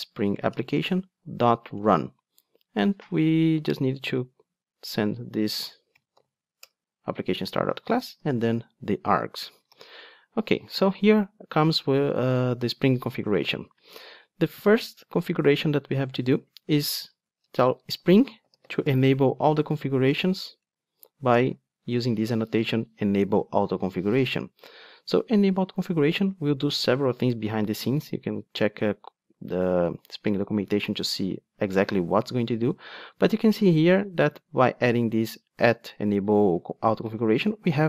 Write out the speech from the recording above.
Spring application.run, and we just need to send this application start.class and then the args. Okay, so here comes with the Spring configuration. The first configuration that we have to do is tell Spring to enable all the configurations by using this annotation enable auto configuration. So enable auto configuration will do several things behind the scenes. You can check the Spring documentation to see exactly what's going to do, but you can see here that by adding this @enable auto configuration, we have